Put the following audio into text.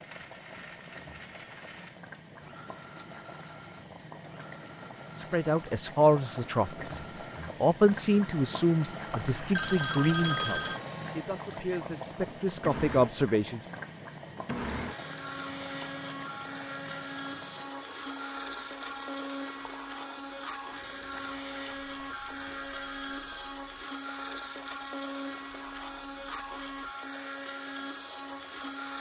spread out as far as the tropics, and are often seen to assume a distinctly green color. It thus appears that spectroscopic observations